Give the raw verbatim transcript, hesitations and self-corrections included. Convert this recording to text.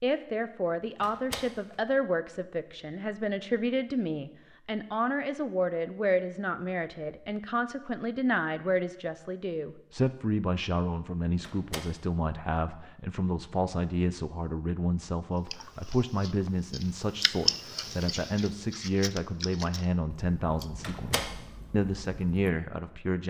If, therefore, the authorship of other works of fiction has been attributed to me, an honor is awarded where it is not merited, and consequently denied where it is justly due. Set free by Charon from any scruples I still might have, and from those false ideas so hard to rid oneself of, I pushed my business in such sort that at the end of six years I could lay my hand on ten thousand sequins. In the second year, out of pure